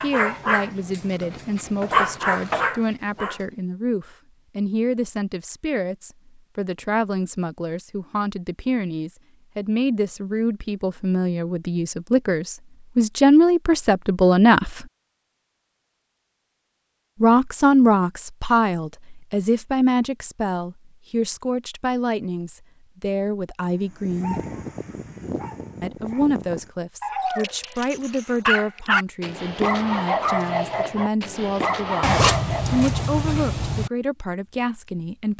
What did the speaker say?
Here light was admitted and smoke discharged through an aperture in the roof, and here the scent of spirits for the traveling smugglers who haunted the Pyrenees had made this rude people familiar with the use of liquors was generally perceptible enough. Rocks on rocks piled, as if by magic spell, here scorched by lightnings, there with ivy green. Of one of those cliffs, which, bright with the verdure of palm trees, adorn like gems the tremendous walls of the rock, and which overlooked the greater part of Gascony and